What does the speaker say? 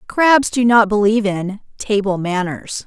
Crabs do not believe in table manners.